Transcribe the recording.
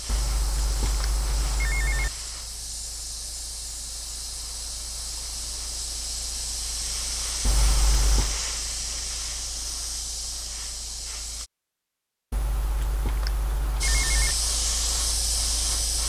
(no speech)